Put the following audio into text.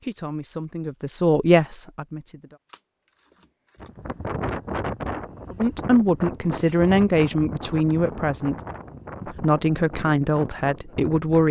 She told me something of the sort, yes, admitted the doctor. Wouldn't consider an engagement between you at present. Nodding her kind old head. It would worry